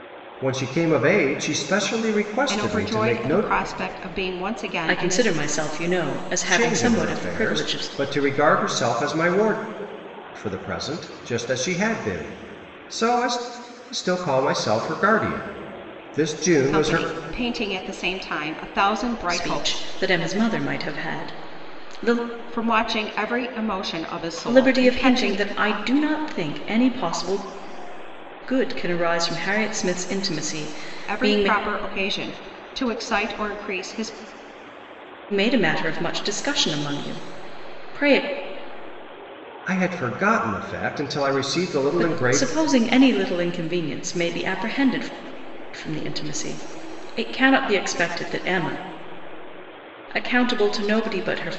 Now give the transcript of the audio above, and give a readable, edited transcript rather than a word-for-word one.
When she came of age, she specially requested me to make note. Prospect of being once again. I consider myself, you know, as having somewhat of privileges, but to regard herself as my ward for the present, just as she had been. So I still call myself her guardian. This June was her painting at the same time 1,000 bright hopes that Emma's mother might have had. From watching every emotion of his soul. Liberty of hinting that I do not think any possible good can arise from Harriet Smith's intimacy. Every proper occasion to excite or increase his made a matter of much discussion among you. Pray. I had forgotten the fact until I received the little engraved. Supposing any little inconvenience may be apprehended from the intimacy, it cannot be expected that Emma, accountable to nobody but her